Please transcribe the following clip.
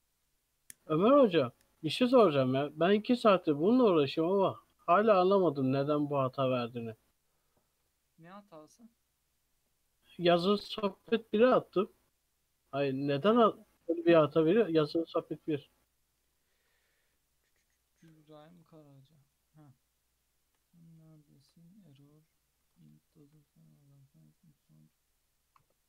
Ömer Hoca, bir şey soracağım ya. Ben 2 saattir bununla uğraşıyorum ama hala anlamadım neden bu hata verdiğini. Ne hatası? Yazılı sohbet 1'e attım. Hayır, neden böyle bir hata veriyor? Yazılı sohbet 1. İbrahim Karaca. Ha. Neredesin? Error.